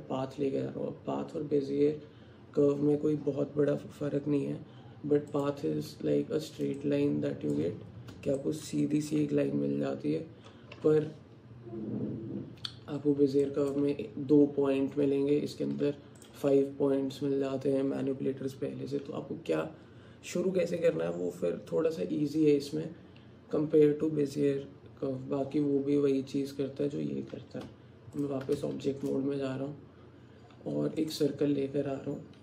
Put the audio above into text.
Path लेके जा रहा हूँ। पाथ और बेजियर कर्व में कोई बहुत बड़ा फ़र्क नहीं है, but path is like a straight line that you get, कि आपको सीधी सी एक लाइन मिल जाती है, पर आपको बेजियर कर्व में 2 पॉइंट मिलेंगे, इसके अंदर 5 पॉइंट्स मिल जाते हैं मैनिपुलेटर्स पहले से। तो आपको क्या शुरू कैसे करना है वो फिर थोड़ा सा ईजी है इसमें कंपेयर टू बेजियर कर्व। बाकी वो भी वही चीज़ करता है जो ये करता है। मैं वापस ऑब्जेक्ट मोड में जा रहा हूँ और एक सर्कल लेकर आ रहा हूँ